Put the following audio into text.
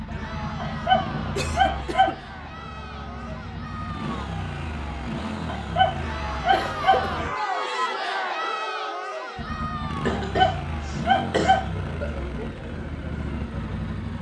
(no speech)